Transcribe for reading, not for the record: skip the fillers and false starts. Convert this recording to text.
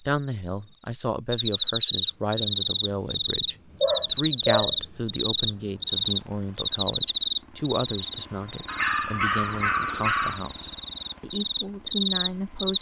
Down the hill I saw a bevy of hearses ride under the railway bridge. 3 galloped through the open gates of the Oriental College. 2 others dismounted and began running from house to house. Equal to 9 opposing